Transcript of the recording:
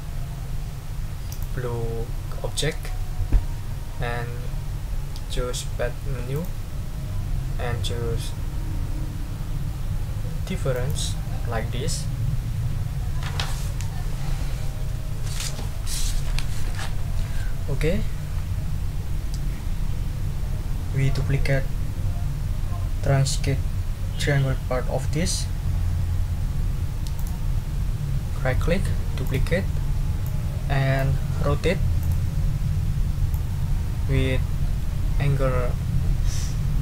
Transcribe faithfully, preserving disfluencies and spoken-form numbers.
blue object and choose path menu and choose difference like this. Okay, we duplicate transcade triangle part of this, right click, duplicate and rotate with angle